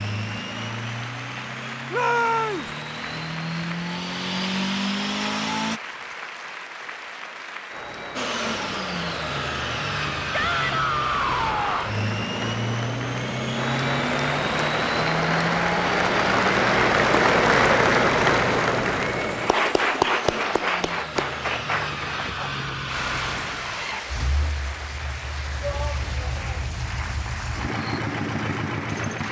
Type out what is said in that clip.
Woo!